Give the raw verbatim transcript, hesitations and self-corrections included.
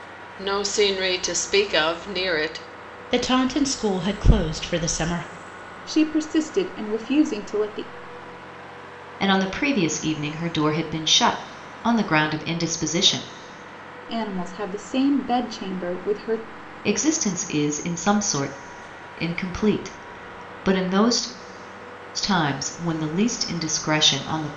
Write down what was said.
No scenery to speak of near it. The Taunton school had closed for the summer. She persisted in refusing to let the... And on the previous evening her door had been shut, on the ground of indisposition. Animals have the same bedchamber with her. Existence is, in some sort, incomplete. But in those times when the least indiscretion on the